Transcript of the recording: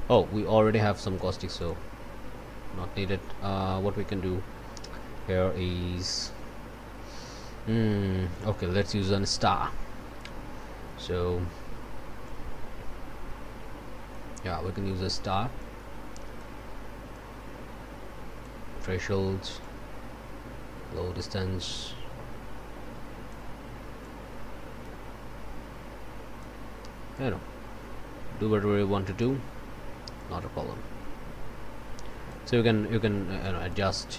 Oh, we already have some caustic, so not needed. What we can do here is okay, let's use a star. So yeah, we can use a star. Thresholds, low distance, do whatever you want to do, not a problem. So you can adjust